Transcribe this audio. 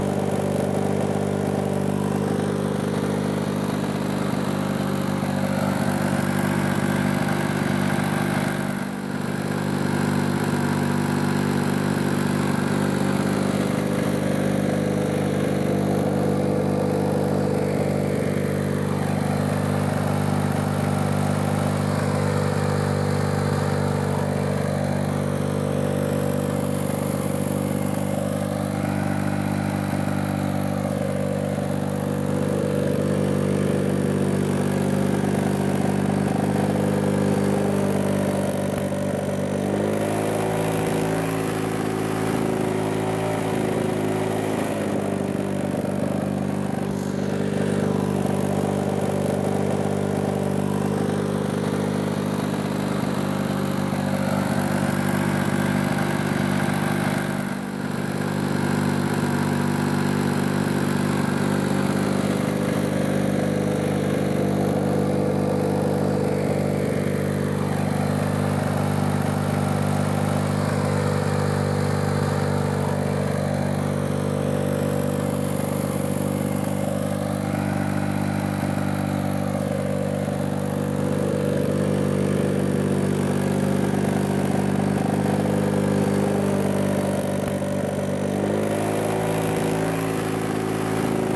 (no speech)